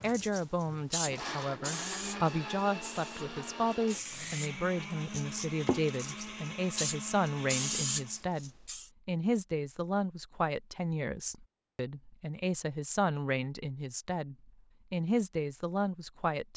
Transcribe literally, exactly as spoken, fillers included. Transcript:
Ere Jeroboam died, however, Abijah slept with his fathers, and they buried him in the city of David, and Asa his son reigned in his stead. In his days the land was quiet ten years, and Asa his son reigned in his stead. In his days the land was quiet